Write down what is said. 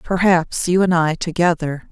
Perhaps you and I together